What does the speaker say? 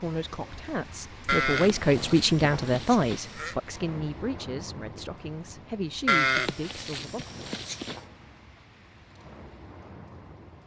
cornered cocked hats, purple waistcoats reaching down to their thighs, buckskin knee breeches, red stockings, heavy shoes with big silver buckles.